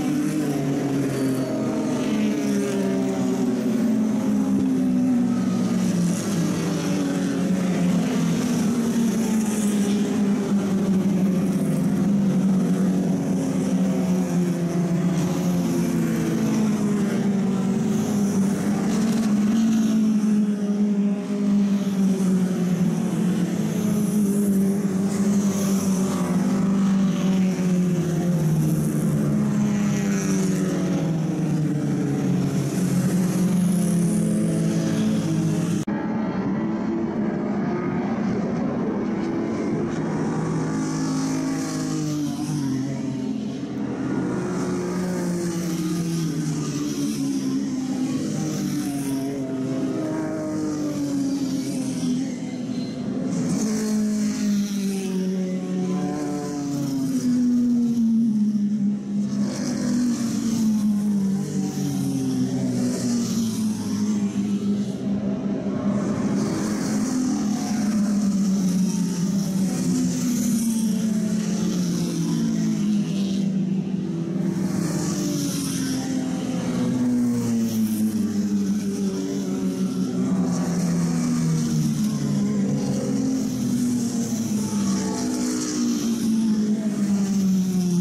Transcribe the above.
(no speech)